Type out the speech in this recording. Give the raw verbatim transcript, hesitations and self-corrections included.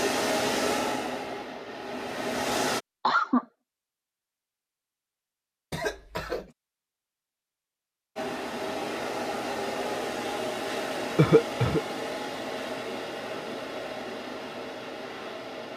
(no speech)